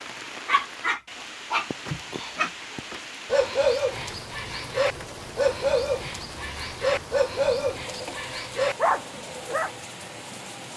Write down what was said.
(no speech)